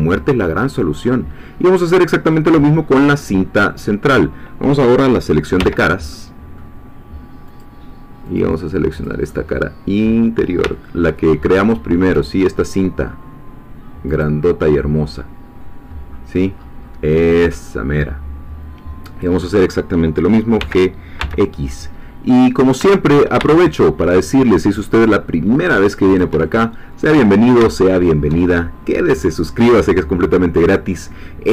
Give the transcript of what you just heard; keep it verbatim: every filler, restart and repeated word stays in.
muerte es la gran solución. Y vamos a hacer exactamente lo mismo con la cinta central. Vamos ahora a la selección de caras y vamos a seleccionar esta cara interior, la que creamos primero, ¿sí? Esta cinta grandota y hermosa, ¿sí? Esa mera. Y vamos a hacer exactamente lo mismo que X. Y como siempre aprovecho para decirles, si es usted la primera vez que viene por acá, sea bienvenido, sea bienvenida, quédese, suscríbase que es completamente gratis.